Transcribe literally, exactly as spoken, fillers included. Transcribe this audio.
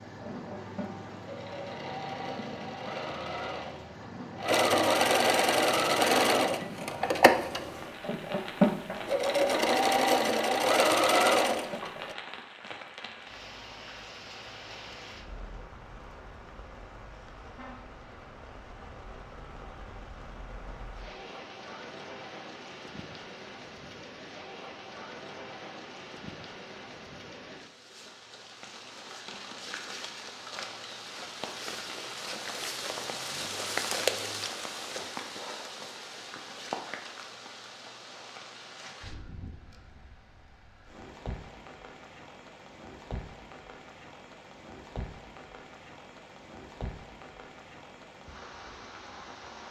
(no speech)